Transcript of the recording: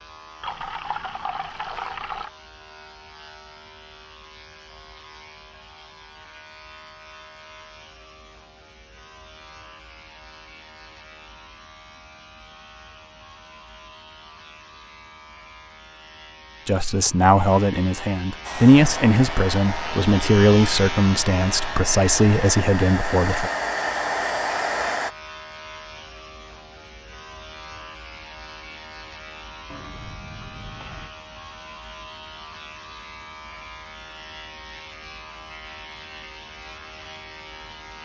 Justice now held it in his hand. Phineas, in his prison, was materially circumstanced precisely as he had been before the trial.